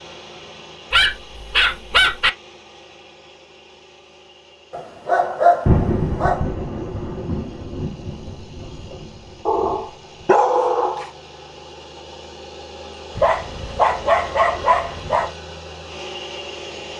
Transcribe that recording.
(no speech)